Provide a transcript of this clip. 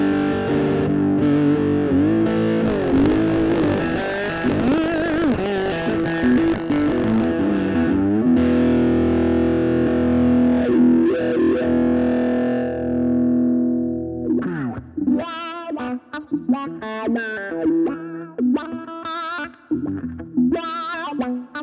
(no speech)